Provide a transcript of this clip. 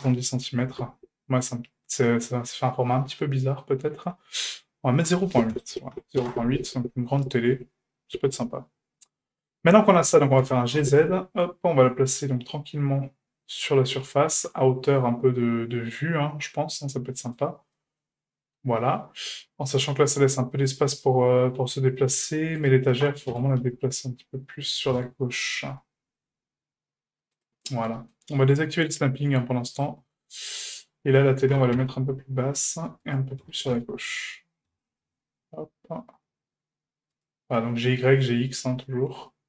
70 cm. Ouais, c'est un format un petit peu bizarre, peut-être. On va mettre 0.8. Ouais, 0.8, donc une grande télé. Ça peut être sympa. Maintenant qu'on a ça, donc on va faire un GZ. Hop, on va le placer donc tranquillement sur la surface, à hauteur un peu de vue, hein, je pense. Hein, ça peut être sympa. Voilà. En sachant que là, ça laisse un peu d'espace pour se déplacer, mais l'étagère, il faut vraiment la déplacer un petit peu plus sur la gauche. Voilà. On va désactiver le snapping hein, pour l'instant. Et là, la télé, on va la mettre un peu plus basse et un peu plus sur la gauche. Hop. Voilà, donc GY, GX, hein, toujours.